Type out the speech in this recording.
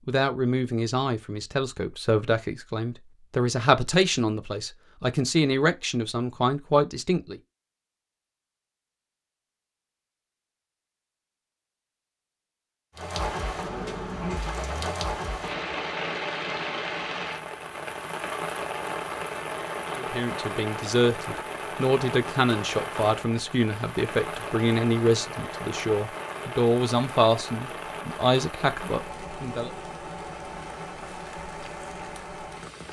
without removing his eye from his telescope, Servadac exclaimed. "There is a habitation on the place. I can see an erection of some kind quite distinctly." The appearance of being deserted, nor did a cannon shot fired from the schooner have the effect of bringing any resident to the shore. The door was unfastened, and Isaac Hakkabut enveloped